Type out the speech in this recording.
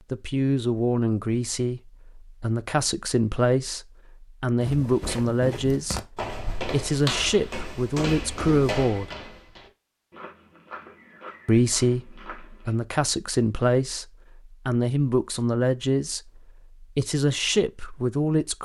The pews are worn and greasy, and the cassocks in place, and the hymn books on the ledges. It is a ship with all its crew aboard. Greasy, and the cassocks in place, and the hymn books on the ledges. It is a ship with all its